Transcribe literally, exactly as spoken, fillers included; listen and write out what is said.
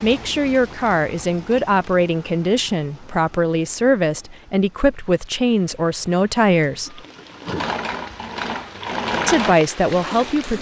Make sure your car is in good operating condition, properly serviced, and equipped with chains or snow tires. Advice that will help you protect